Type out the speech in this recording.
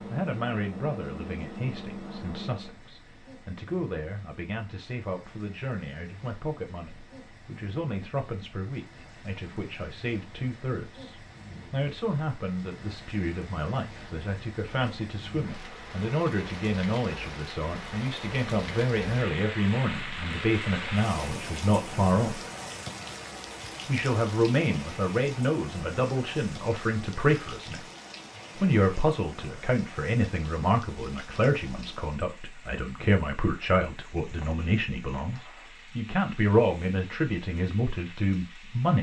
I had a married brother living at Hastings, in Sussex, and to go there I began to save up for the journey out of my pocket money, which was only 3d per week, out of which I saved 2/3. Now it so happened at this period of my life that I took a fancy to swimming, and in order to gain a knowledge of the sort, I used to get up very early every morning and bathe in a canal which was not far off. We shall have Romaine with a red nose and a double chin offering to pray for us now. When you are puzzled to account for anything remarkable in a clergyman's conduct, I don't care, my poor child, to what denomination he belongs, you can't be wrong in attributing his motive to money.